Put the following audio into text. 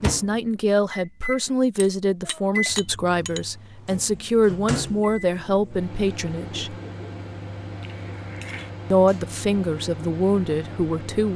Miss Nightingale had personally visited the former subscribers and secured once more their help and patronage. Gnawed the fingers of the wounded who were too